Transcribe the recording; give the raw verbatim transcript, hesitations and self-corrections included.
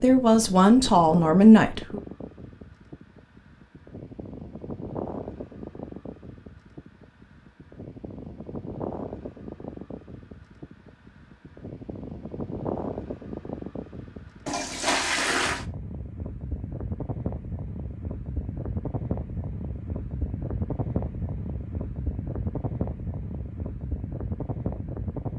There was one tall Norman knight who